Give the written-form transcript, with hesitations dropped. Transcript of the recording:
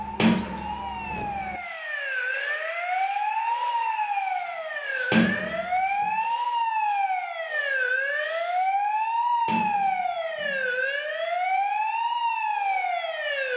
(no speech)